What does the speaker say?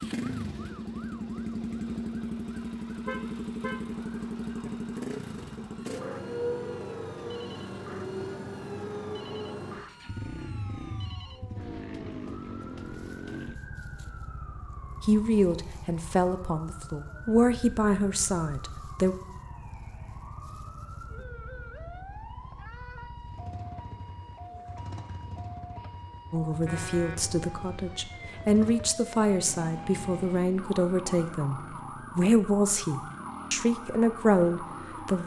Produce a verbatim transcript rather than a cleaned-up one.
He reeled and fell upon the floor. Were he by her side, there over the fields to the cottage, and reached the fireside before the rain could overtake them. Where was he? A shriek and a groan, the